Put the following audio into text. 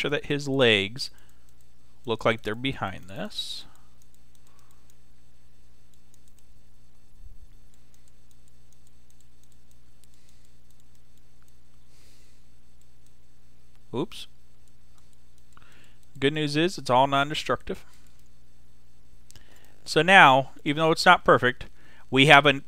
sure that his legs look like they're behind this. Oops. Good news is it's all non-destructive. So now, even though it's not perfect, we have a